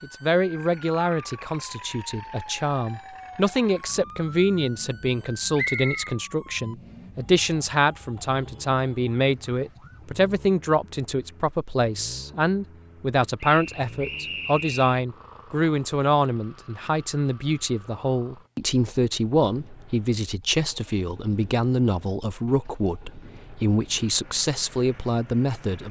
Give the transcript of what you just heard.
Its very irregularity constituted a charm. Nothing except convenience had been consulted in its construction. Additions had, from time to time, been made to it, but everything dropped into its proper place, and, without apparent effort or design, grew into an ornament and heightened the beauty of the whole. In 1831, he visited Chesterfield and began the novel of Rookwood, in which he successfully applied the method of